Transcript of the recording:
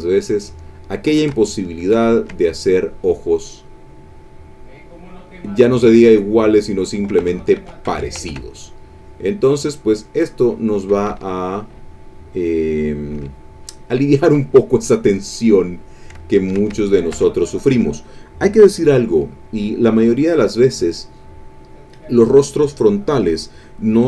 veces aquella imposibilidad de hacer ojos, ya no se diga iguales, sino simplemente parecidos. Entonces, pues esto nos va a aliviar un poco esa tensión que muchos de nosotros sufrimos. Hay que decir algo, y la mayoría de las veces los rostros frontales no